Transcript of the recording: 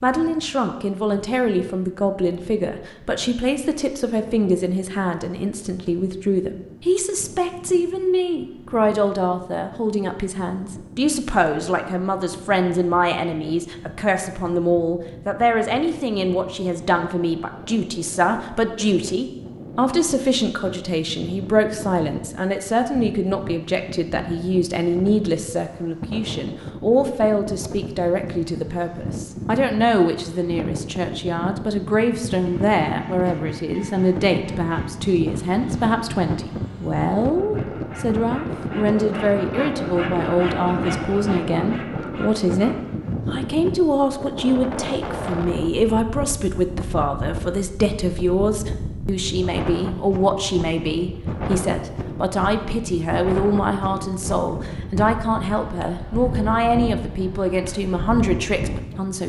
Madeline shrunk involuntarily from the goblin figure, but she placed the tips of her fingers in his hand and instantly withdrew them. "He suspects even me," cried old Arthur, holding up his hands. "Do you suppose, like her mother's friends and my enemies, a curse upon them all, that there is anything in what she has done for me but duty, sir, but duty?" After sufficient cogitation, he broke silence, and it certainly could not be objected that he used any needless circumlocution, or failed to speak directly to the purpose. "I don't know which is the nearest churchyard, but a gravestone there, wherever it is, and a date, perhaps 2 years hence, perhaps 20. "Well?" said Ralph, rendered very irritable by old Arthur's pausing again. "What is it?" "I came to ask what you would take from me if I prospered with the father for this debt of yours. Who she may be, or what she may be," he said, "but I pity her with all my heart and soul, and I can't help her, nor can I any of the people against whom 100 tricks but none so